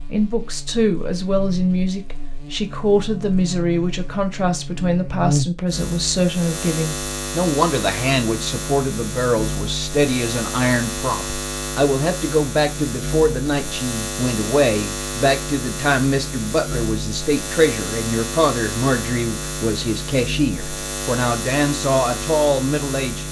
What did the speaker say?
In books too, as well as in music, she courted the misery which a contrast between the past and present was certain of giving. No wonder the hand which supported the barrels was steady as an iron prop. I will have to go back to before the night she went away, back to the time Mr. Butler was the state treasurer and your father, Marjorie, was his cashier. For now Dan saw a tall, middle-aged